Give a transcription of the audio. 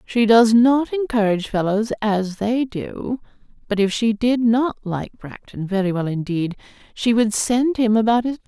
She does not encourage fellows as they do, but if she did not like Bracton very well indeed, she would send him about his